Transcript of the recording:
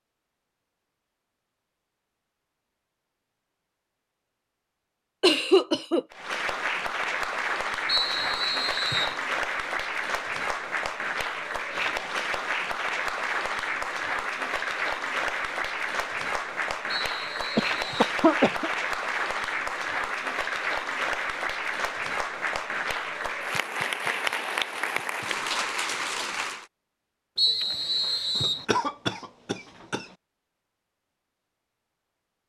(no speech)